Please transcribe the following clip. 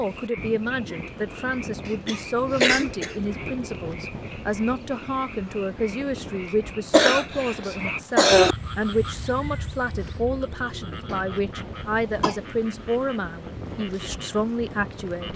Nor could it be imagined that Francis would be so romantic in his principles as not to hearken to a casuistry which was so plausible in itself, and which so much flattered all the passions by which, either as a prince or a man, he was strongly actuated.